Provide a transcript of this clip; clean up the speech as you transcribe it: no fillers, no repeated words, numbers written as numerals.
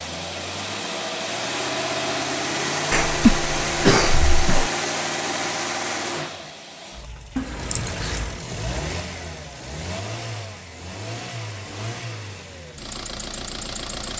(no speech)